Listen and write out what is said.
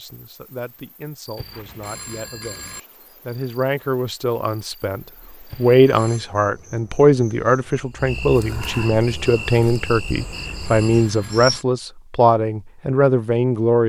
that the insult was not yet avenged, that his rancor was still unspent, weighed on his heart, and poisoned the artificial tranquility which he managed to obtain in Turkey by means of restless, plodding, and rather vainglorious